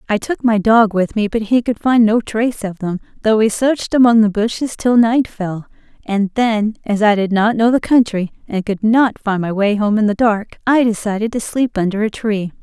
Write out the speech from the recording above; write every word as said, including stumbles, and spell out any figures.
I took my dog with me, but he could find no trace of them, though we searched among the bushes till night fell. And then, as I did not know the country, and could not find my way home in the dark, I decided to sleep under a tree.